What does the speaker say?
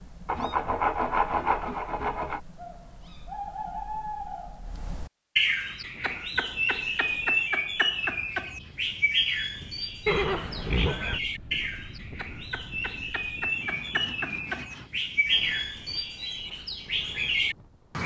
(no speech)